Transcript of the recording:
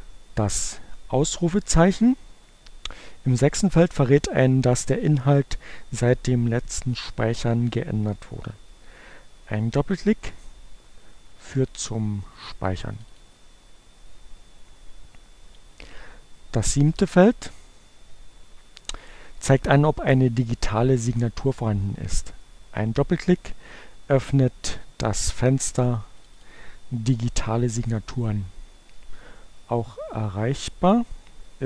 Das Ausrufezeichen im 6. Feld verrät einen, dass der Inhalt seit dem letzten Speichern geändert wurde. Ein Doppelklick führt zum Speichern. Das 7. Feld zeigt an, ob eine digitale Signatur vorhanden ist. Ein Doppelklick öffnet das Fenster Digitale Signaturen. Auch erreichbar